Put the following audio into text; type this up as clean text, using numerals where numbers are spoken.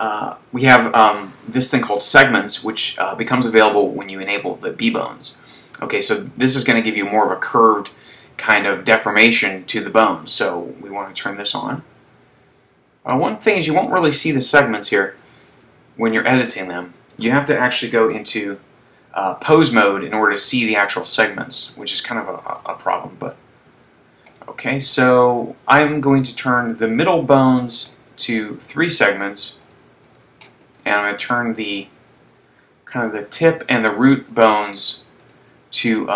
we have this thing called segments, which becomes available when you enable the B-bones. Okay, so this is going to give you more of a curved kind of deformation to the bones. So we want to turn this on. One thing is you won't really see the segments here when you're editing them. You have to actually go into pose mode in order to see the actual segments, which is kind of a problem. But okay, so I'm going to turn the middle bones to 3 segments, and I'm going to turn the kind of the tip and the root bones to